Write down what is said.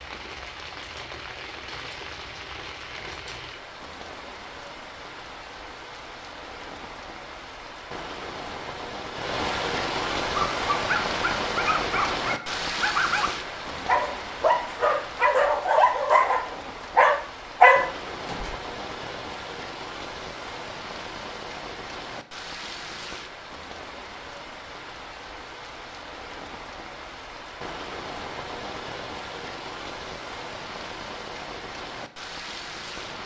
(no speech)